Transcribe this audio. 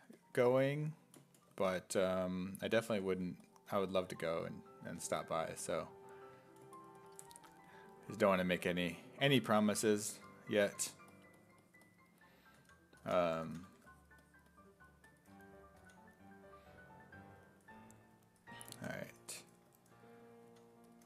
going, but I definitely wouldn't. I would love to go and stop by. So just don't want to make any promises yet. Alright.